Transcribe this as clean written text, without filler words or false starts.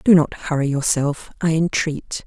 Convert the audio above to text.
Do not hurry yourself, I entreat.